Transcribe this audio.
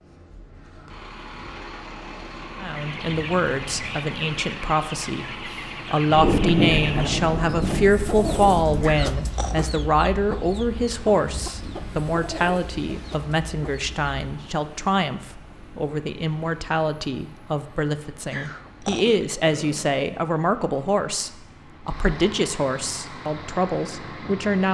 In the words of an ancient prophecy, a lofty name shall have a fearful fall when, as the rider over his horse, the mortality of Metzengerstein shall triumph over the immortality of Berlifitzing. He is, as you say, a remarkable horse, a prodigious horse, called Troubles, which are now